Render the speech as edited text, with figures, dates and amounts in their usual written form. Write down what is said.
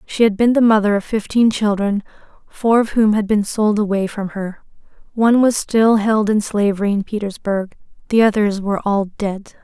She had been the mother of 15 children, 4 of whom had been sold away from her. 1 was still held in slavery in Petersburg. The others were all dead.